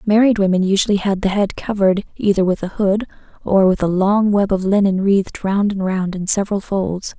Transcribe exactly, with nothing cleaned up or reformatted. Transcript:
Married women usually had the head covered either with a hood or with a long web of linen wreathed round and round in several folds.